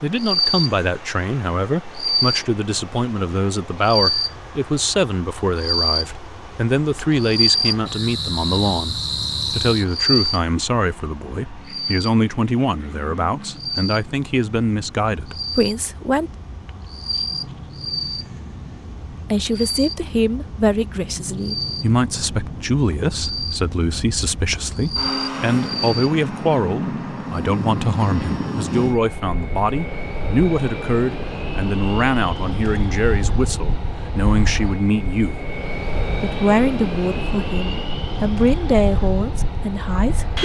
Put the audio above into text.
They did not come by that train, however, much to the disappointment of those at the Bower. It was 7 before they arrived, and then the 3 ladies came out to meet them on the lawn. To tell you the truth, I am sorry for the boy. He is only 21 or thereabouts, and I think he has been misguided. Prince went, and she received him very graciously. You might suspect Julius, said Lucy suspiciously, and although we have quarreled, I don't want to harm him. As Gilroy found the body, knew what had occurred, and then ran out on hearing Jerry's whistle, knowing she would meet you. But wearing the wood for him, and bring their horns and hides